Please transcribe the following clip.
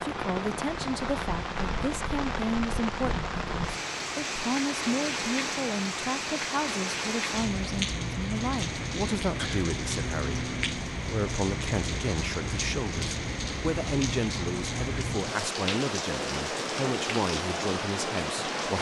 She called attention to the fact that this campaign was important because it promised more beautiful and attractive houses for the farmers in Tasman alike. What has that to do with it, said Harry, whereupon the Count again shrugged his shoulders. Whether any gentleman was ever before asked by another gentleman how much wine he had drunk in his house, or